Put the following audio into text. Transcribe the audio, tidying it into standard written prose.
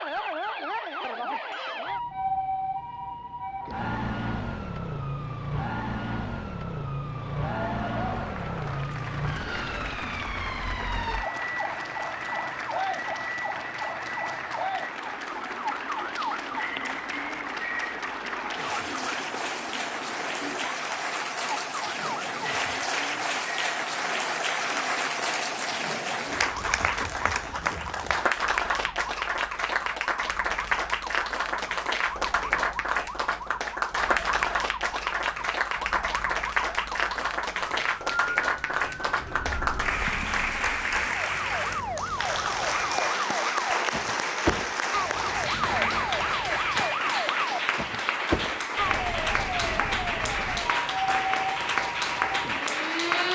(no speech)